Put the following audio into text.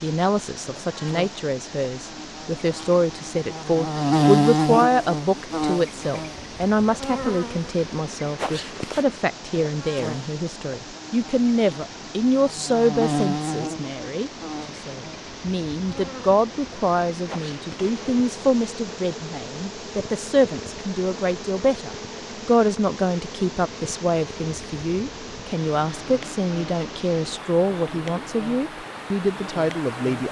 The analysis of such a nature as hers, with her story to set it forth, would require a book to itself, and I must happily content myself with but a fact here and there in her history. "You can never, in your sober senses, Mary," she said, "mean that God requires of me to do things for Mr. Redmayne that the servants can do a great deal better. God is not going to keep up this way of things for you. Can you ask it, seeing you don't care a straw what he wants of you?" You did the title of Lady